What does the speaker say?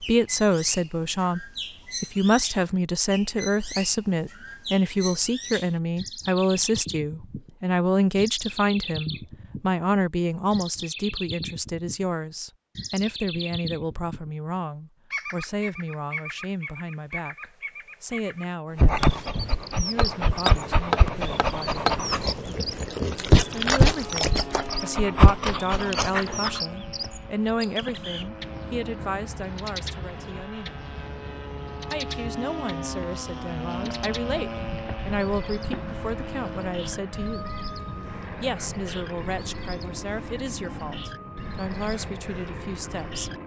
"Be it so," said Beauchamp. "If you must have me descend to earth, I submit; and if you will seek your enemy, I will assist you, and I will engage to find him, my honor being almost as deeply interested as yours. And if there be any that will proffer me wrong, or say of me wrong or shame behind my back, say it now or never, and here is my body to make it good body of." Jasper knew everything, as he had bought the daughter of Ali Pasha, and knowing everything, he had advised Danglars to write to Yanina. "I accuse no one, sir," said Danglars. "I relate, and I will repeat before the count what I have said to you." "Yes, miserable wretch," cried Morcerf, "it is your fault." Danglars retreated a few steps.